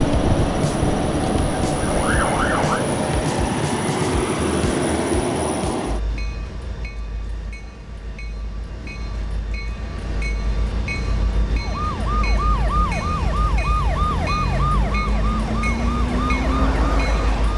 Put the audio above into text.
(no speech)